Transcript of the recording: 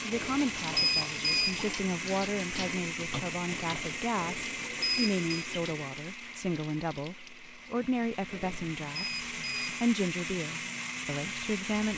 The common class of beverages, consisting of water impregnated with carbonic acid gas, we may name soda water, single and double, ordinary effervescing draught, and ginger beer. To examine